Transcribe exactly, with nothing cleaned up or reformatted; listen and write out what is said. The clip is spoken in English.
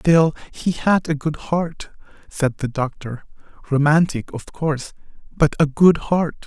"Bill, he had a good heart," said the doctor. "Romantic, of course, but a good heart."